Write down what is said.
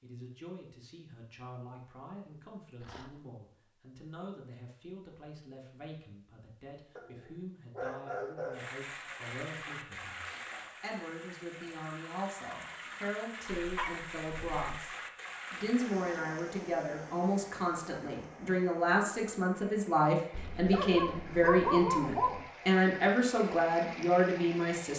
It is a joy to see her childlike pride and confidence in them all, and to know that they have filled the place left vacant by the dead with whom had died all her hope of earthly happiness. Edward was with the army also, Harold too, and Philip Ross. Dinsmore and I were together almost constantly during the last 6 months of his life, and became very intimate, and I'm ever so glad you are to be my sister.